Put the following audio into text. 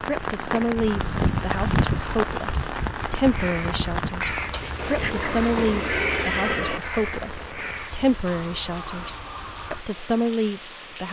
Dripped of summer leaves, the houses were hopeless. Temporary shelters. Dripped of summer leaves, the houses were hopeless. Temporary shelters. Dripped of summer leaves, the